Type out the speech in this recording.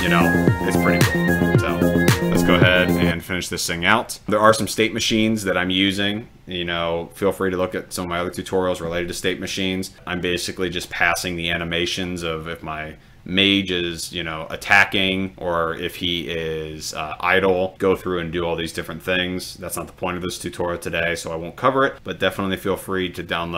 you know, it's pretty cool. So let's go ahead and finish this thing out. There are some state machines that I'm using. You know, feel free to look at some of my other tutorials related to state machines. I'm basically just passing the animations of if my mage is, you know, attacking or if he is idle, go through and do all these different things. That's not the point of this tutorial today, so I won't cover it, but definitely feel free to download